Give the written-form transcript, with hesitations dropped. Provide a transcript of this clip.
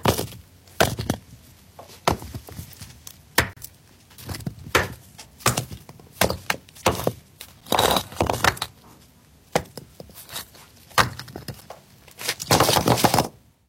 (no speech)